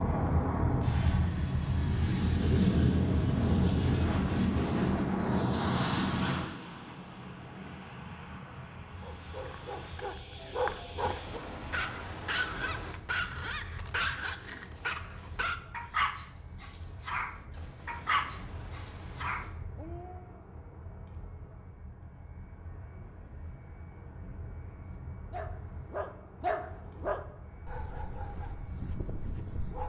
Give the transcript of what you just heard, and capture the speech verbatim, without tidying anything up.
(no speech)